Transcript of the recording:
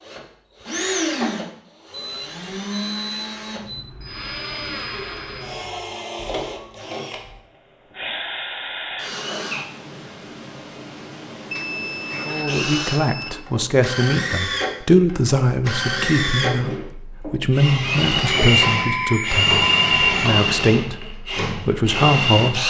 Recollect or scarcely meet them, due to desirous of keeping them, which many noticed personages to obtain, now extinct, which was half horse,